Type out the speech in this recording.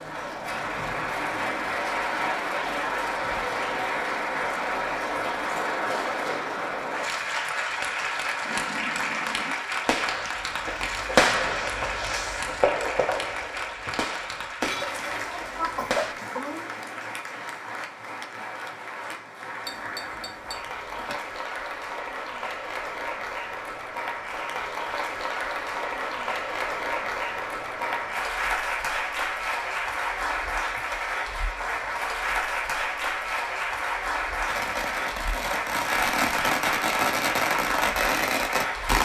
(no speech)